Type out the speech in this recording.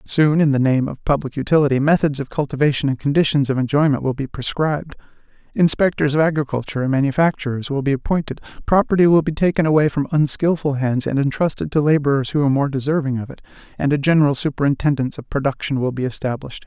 Soon, in the name of public utility, methods of cultivation and conditions of enjoyment will be prescribed. Inspectors of agriculture and manufacturers will be appointed. Property will be taken away from unskillful hands and entrusted to laborers who are more deserving of it, and a general superintendence of production will be established.